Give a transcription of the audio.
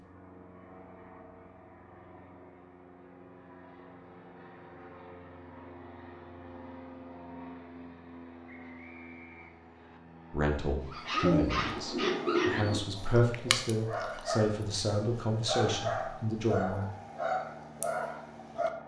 Rental 2 minutes. The house was perfectly still, save for the sound of conversation in the drawing room.